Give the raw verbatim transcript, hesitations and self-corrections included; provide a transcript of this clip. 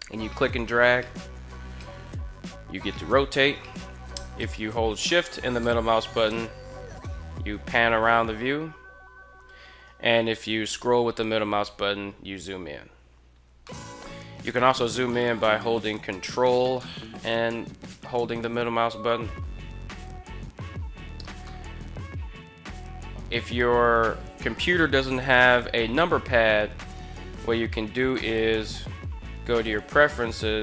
and you click and drag, you get to rotate. If you hold shift and the middle mouse button, you pan around the view, and if you scroll with the middle mouse button, you zoom in. You can also zoom in by holding control and holding the middle mouse button. If your computer doesn't have a number pad, what you can do is go to your preferences